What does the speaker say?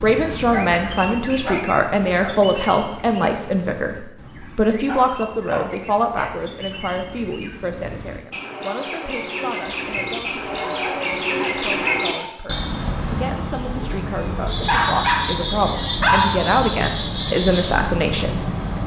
Raven-strong men climb into a streetcar and they are full of health and life and vigor. But a few blocks up the road, they fall out backwards and inquire feebly for a sanitarium. One of them paints sawdust in a delicatessen at $12 per. To get in some of the streetcars about 6 o'clock is a problem, and to get out again is an assassination.